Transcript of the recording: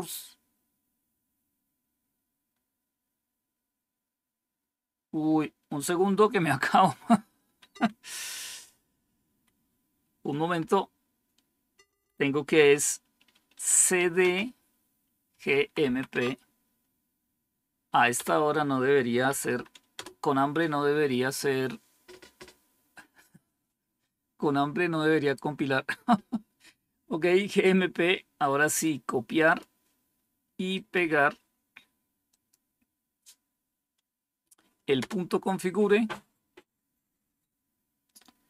Uy, un segundo que me acabo. Un momento. Tengo que es CDGMP. A esta hora no debería ser. Con hambre no debería ser. Con hambre no debería compilar. Ok, GMP. Ahora sí, copiar y pegar. El punto configure.